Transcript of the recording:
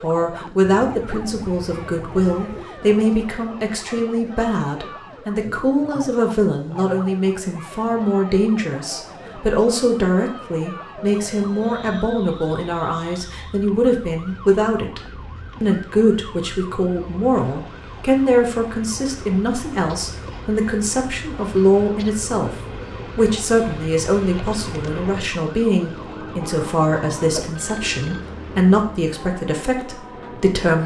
or without the principles of goodwill, they may become extremely bad, and the coolness of a villain not only makes him far more dangerous, but also directly makes him more abominable in our eyes than he would have been without it. And a good which we call moral can therefore consist in nothing else than the conception of law in itself, which certainly is only possible in a rational being, insofar as this conception, and not the expected effect, determines